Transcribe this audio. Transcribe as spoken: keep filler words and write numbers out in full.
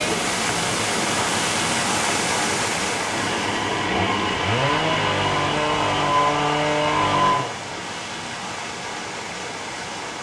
(no speech)